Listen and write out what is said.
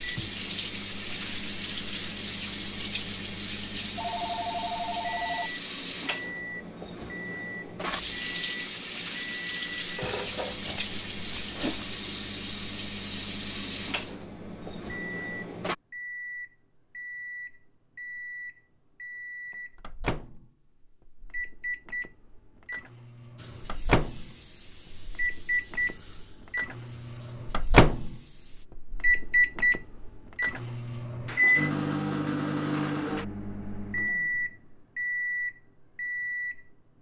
(no speech)